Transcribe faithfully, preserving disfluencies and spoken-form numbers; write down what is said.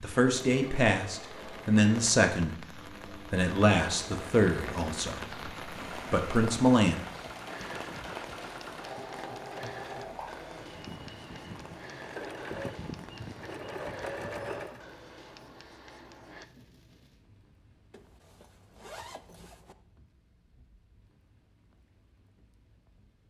The first day passed, and then the second, and at last the third also. But Prince Milan